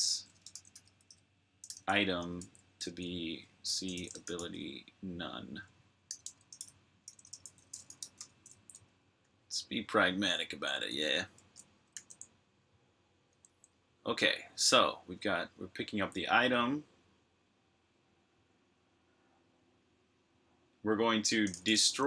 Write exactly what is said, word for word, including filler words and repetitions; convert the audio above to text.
item to be C ability none. Let's be pragmatic about it, yeah. Okay, so we've got, we're picking up the item. We're going to destroy